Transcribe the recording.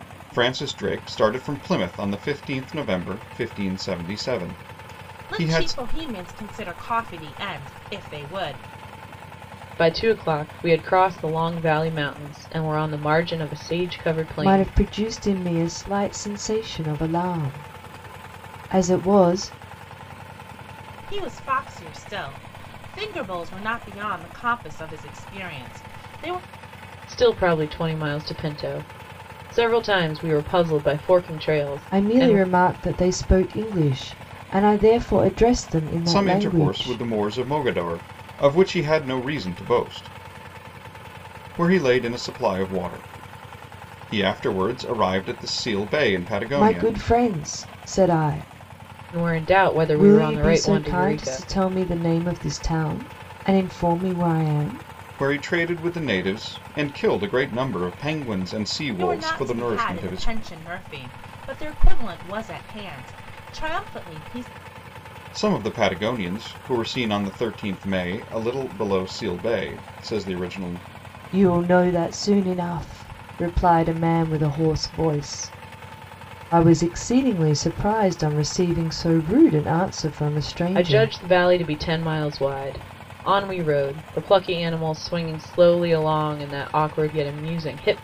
Francis Drake started from Plymouth on the 15th November, 1577. Cheap Bohemians consider coffee the end, if they would. By 2 o'clock, we had crossed the Long Valley Mountains and were on the margin of a sage-covered plain. Might have produced in me a slight sensation of alarm. As it was, he was foxier still. Finger bowls were not beyond the compass of his experience. They were still probably 20 miles to Pinto. Several times we were puzzled by forking trails. I merely remarked that they spoke English, and I therefore addressed them in that language. Some intercourse with the Moors of Mogador, of which he had no reason to boast, where he laid in a supply of water. He afterwards arrived at the Seal Bay in Patagonia. My good friends, said I, and were in doubt whether we were on the right one to Eureka. Will you be so kind to tell me the name of this town, and inform me where I am? Where he traded with the natives, and killed a great number of penguins and sea wolves for the nourishment of his... Murphy, but their equivalent was at hand. Triumphantly, some of the Patagonians, who were seen on the 13th May, a little below Seal Bay, says the original. You'll know that soon enough, replied a man with a hoarse voice. I was exceedingly surprised on receiving so rude an answer from a stranger. I judged the valley to be 10 miles wide. On we rode, the plucky animals swinging slowly along in that awkward yet amusing hip